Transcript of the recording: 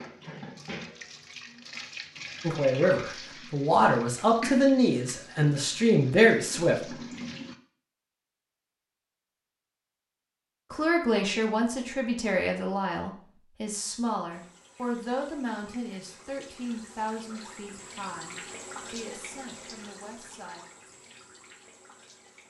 River. The water was up to the knees and the stream very swift. Clur Glacier, once a tributary of the Lyell, is smaller, for though the mountain is 13,000 feet high, the ascent from the west side